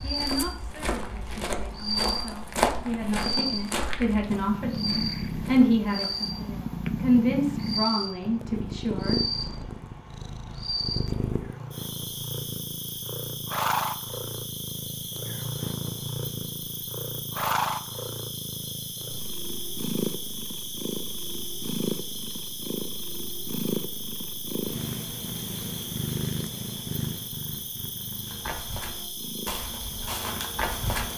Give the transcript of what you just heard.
He had not He had not taken it. It had been offered to him, and he had accepted it, convinced wrongly, to be sure.